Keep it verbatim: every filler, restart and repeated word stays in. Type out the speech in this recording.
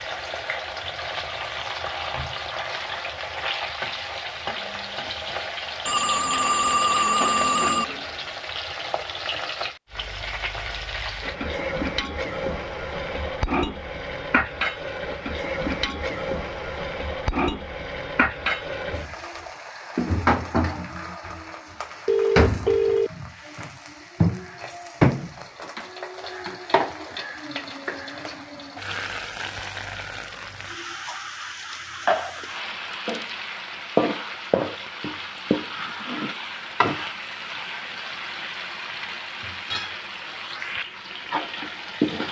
(no speech)